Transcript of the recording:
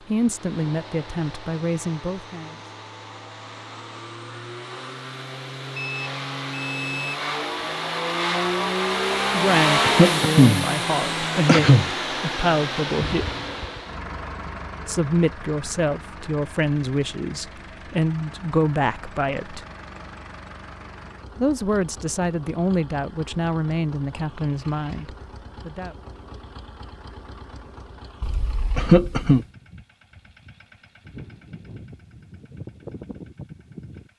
He instantly met the attempt by raising both hands. Ran in my heart again, a palpable hit. Submit yourself to your friend's wishes, and go back by it. Those words decided the only doubt which now remained in the captain's mind. The doubt.